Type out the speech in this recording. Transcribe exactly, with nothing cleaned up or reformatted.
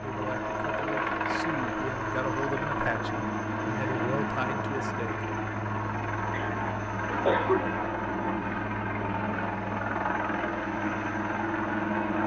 Overlapped a couple of Sioux who had got a hold of an Apache and had a royal tied to a stake.